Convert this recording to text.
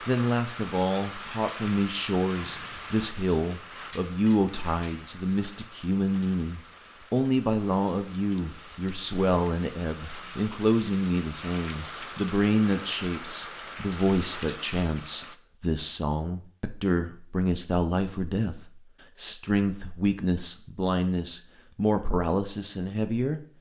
Then last of all, hot from these shores, this hill of you, O tides, the mystic human me, only by law of you, your swell and ebb, enclosing me the same, the brain that shapes, the voice that chants this song. Nectar, bringest thou life or death? Strength, weakness, blindness, more paralysis and heavier?